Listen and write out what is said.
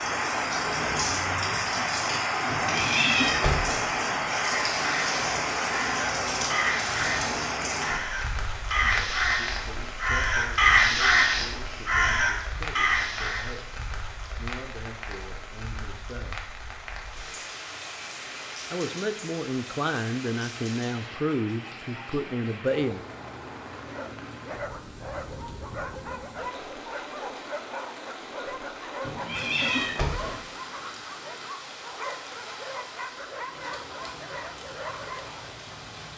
I was much more inclined than I can now prove to put in a bed.